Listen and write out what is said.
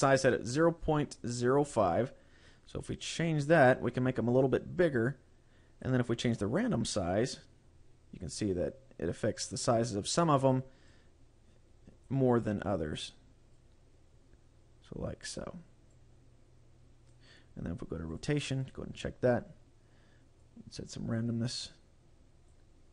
size set at 0.05. So if we change that, we can make them a little bit bigger. And then if we change the random size, you can see that it affects the sizes of some of them more than others. So like so. And then if we go to rotation, go ahead and check that. Set some randomness.